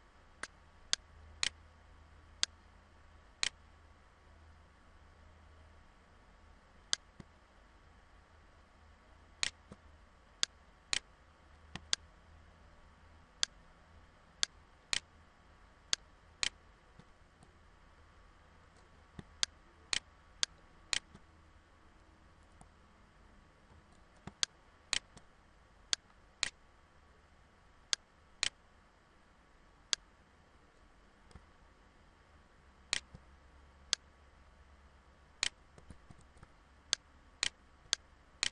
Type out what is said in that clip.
(no speech)